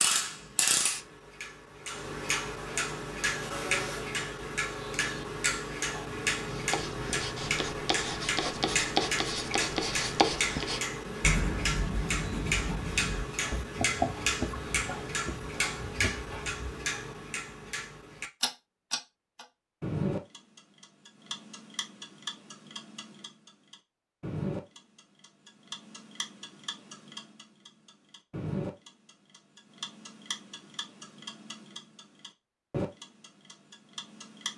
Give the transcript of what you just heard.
(no speech)